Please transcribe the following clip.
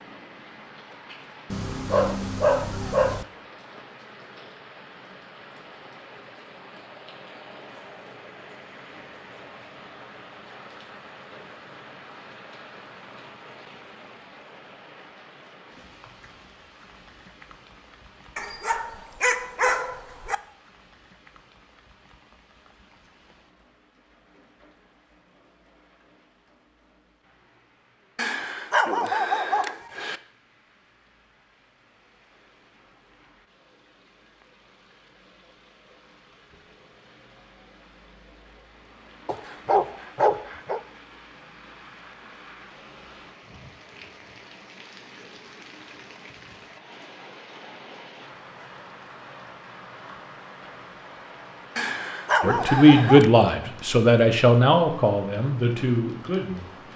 To lead good lives, so that I shall now call them the two good